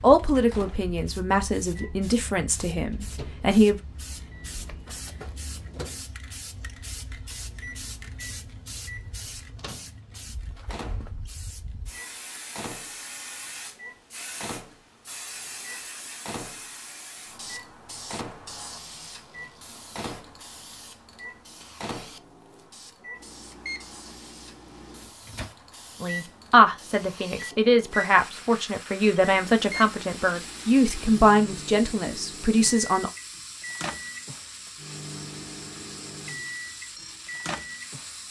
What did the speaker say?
All political opinions were matters of indifference to him, and he "Ah," said the phoenix, "it is, perhaps, fortunate for you that I am such a competent bird." Youth combined with gentleness produces on